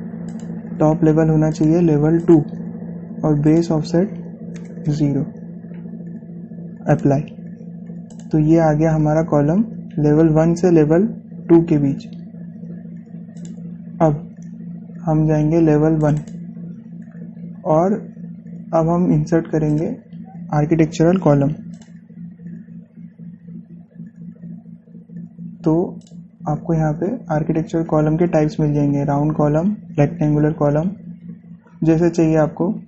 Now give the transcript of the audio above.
Top level होना चाहिए level 2 और बेस ऑफसेट 0। अप्लाई। तो ये आ गया हमारा कॉलम लेवल 1 से लेवल 2 के बीच। अब हम जाएंगे लेवल 1 और अब हम इंसर्ट करेंगे आर्किटेक्चरल कॉलम। तो आपको यहाँ पे आर्किटेक्चरल कॉलम के टाइप्स मिल जाएंगे, राउंड कॉलम, रेक्टेंगुलर कॉलम, जैसे चाहिए आपको